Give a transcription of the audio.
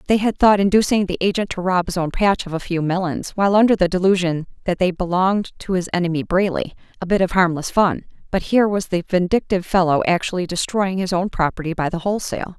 They had thought inducing the agent to rob his own patch of a few melons, while under the delusion that they belonged to his enemy Braley, a bit of harmless fun. But here was the vindictive fellow actually destroying his own property by the wholesale.